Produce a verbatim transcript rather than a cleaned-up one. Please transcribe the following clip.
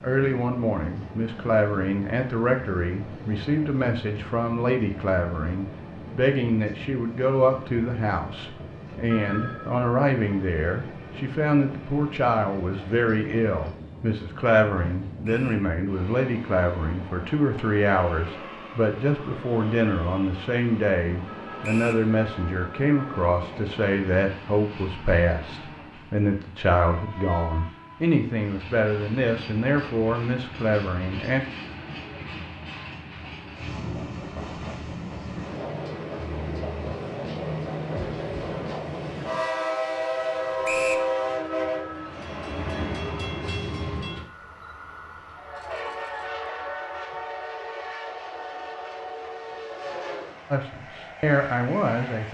Early one morning, Miss Clavering at the rectory received a message from Lady Clavering begging that she would go up to the house, and on arriving there she found that the poor child was very ill. Missus Clavering then remained with Lady Clavering for two or three hours, but just before dinner on the same day another messenger came across to say that hope was past and that the child had gone. Anything was better than this, and therefore Miss Clavering and lessons. Here I was, I